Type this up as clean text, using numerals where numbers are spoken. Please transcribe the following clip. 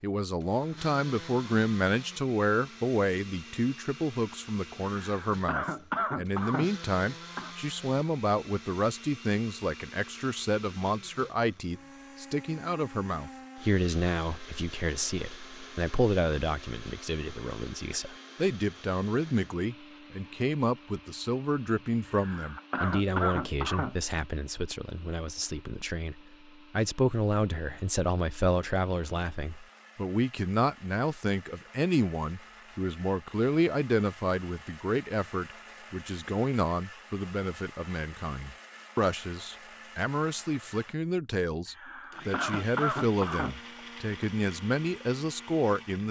It was a long time before Grim managed to wear away the 2 triple hooks from the corners of her mouth, and in the meantime, she swam about with the rusty things like an extra set of monster eye teeth sticking out of her mouth. Here it is now, if you care to see it. And I pulled it out of the document and exhibited the Roman Zisa. They dipped down rhythmically and came up with the silver dripping from them. Indeed, on one occasion, this happened in Switzerland when I was asleep in the train. I'd spoken aloud to her and set all my fellow travelers laughing. But we cannot now think of anyone who is more clearly identified with the great effort which is going on for the benefit of mankind. Brushes, amorously flickering their tails, that she had her fill of them, taking as many as a score in the